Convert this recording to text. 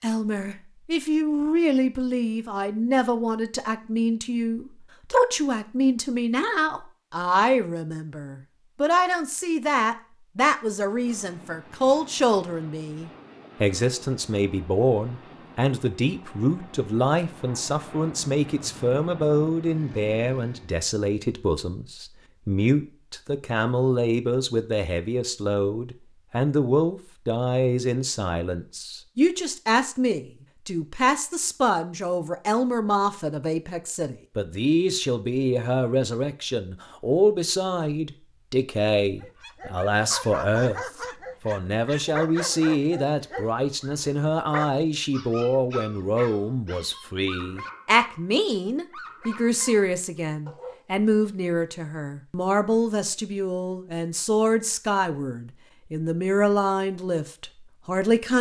Elmer, if you really believe I never wanted to act mean to you, don't you act mean to me now. I remember. But I don't see that. That was a reason for cold shouldering me. Existence may be born, and the deep root of life and sufferance make its firm abode in bare and desolated bosoms. Mute the camel labours with the heaviest load, and the wolf dies in silence. You just asked me to pass the sponge over Elmer Moffat of Apex City. But these shall be her resurrection, all beside decay. Alas for earth, for never shall we see that brightness in her eyes she bore when Rome was free. Act mean? He grew serious again and moved nearer to her. Marble vestibule and soared skyward in the mirror-lined lift, hardly